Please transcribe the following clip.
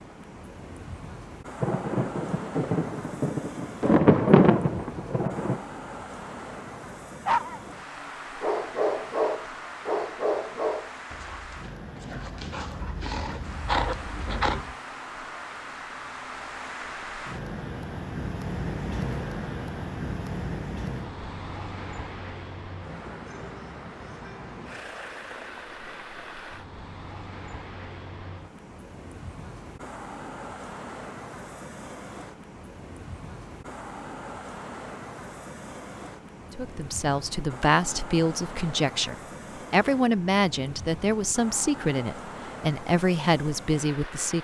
Took themselves to the vast fields of conjecture. Everyone imagined that there was some secret in it, and every head was busy with the secret.